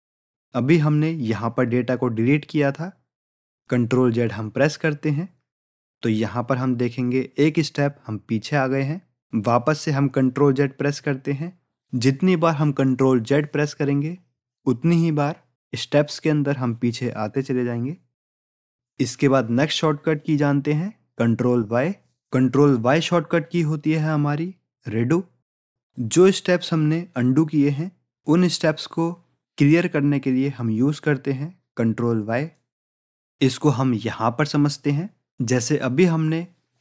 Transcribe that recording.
अभी हमने यहाँ पर डेटा को डिलीट किया था। Ctrl+Z हम प्रेस करते हैं तो यहाँ पर हम देखेंगे एक स्टेप हम पीछे आ गए हैं। वापस से हम Ctrl+Z प्रेस करते हैं। जितनी बार हम Ctrl+Z प्रेस करेंगे उतनी ही बार स्टेप्स के अंदर हम पीछे आते चले जाएंगे। इसके बाद नेक्स्ट शॉर्टकट की जानते हैं Ctrl+Y। Ctrl+Y शॉर्टकट की होती है हमारी रेडो। जो स्टेप्स हमने अंडू किए हैं उन स्टेप्स को क्लियर करने के लिए हम यूज़ करते हैं Ctrl+Y। इसको हम यहाँ पर समझते हैं। जैसे अभी हमने